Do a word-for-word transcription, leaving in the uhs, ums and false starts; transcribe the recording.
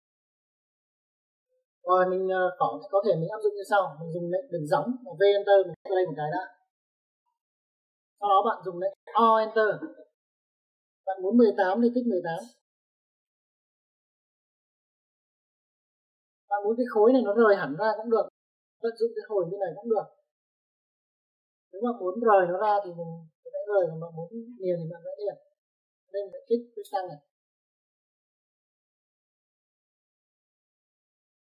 Rồi mình có, có thể mình áp dụng như sau. Mình dùng lệnh đường gióng V Enter, mình vào đây một cái đã. Sau đó bạn dùng lệnh O Enter. Bạn muốn mười tám thì kích mười tám. Bạn muốn cái khối này nó rời hẳn ra cũng được, tận dụng cái hồi như này cũng được. Nếu mà muốn rời nó ra thì mình sẽ rời, mà muốn liền thì bạn vẽ liền. Nên mình kích cái sang này.